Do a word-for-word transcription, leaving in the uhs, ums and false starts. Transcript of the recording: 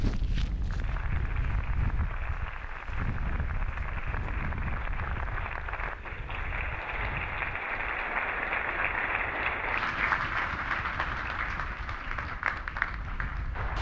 (no speech)